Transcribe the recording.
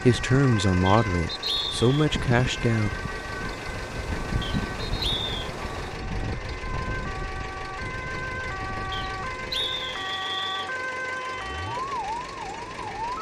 His terms are moderate, so much cash down.